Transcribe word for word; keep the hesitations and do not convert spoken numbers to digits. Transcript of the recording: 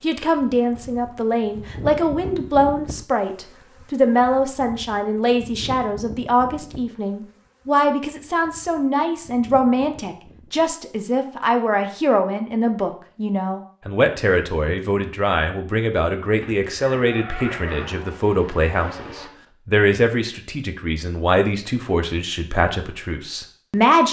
He had come dancing up the lane like a wind-blown sprite through the mellow sunshine and lazy shadows of the August evening. Why, because it sounds so nice and romantic, just as if I were a heroine in a book, you know. And wet territory, voted dry, will bring about a greatly accelerated patronage of the photoplay houses. There is every strategic reason why these two forces should patch up a truce. Magic!